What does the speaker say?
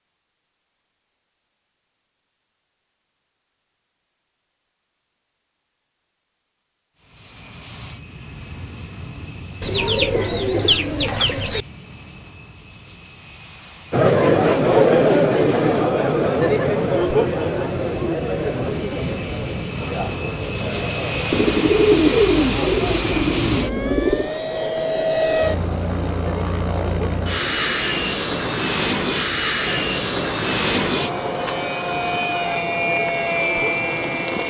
(no speech)